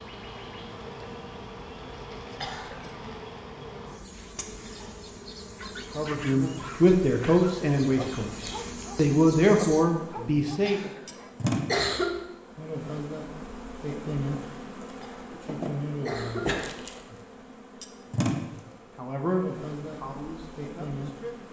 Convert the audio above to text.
covered with their coats and waistcoats. They will therefore be safe. However,